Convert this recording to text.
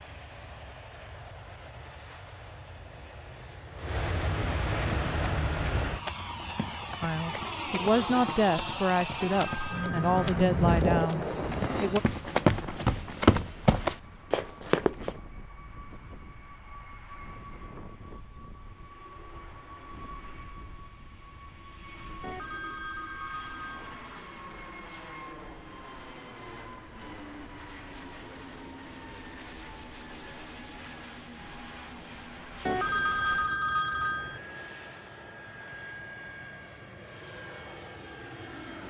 It was not death, for I stood up, and all the dead lie down. It was...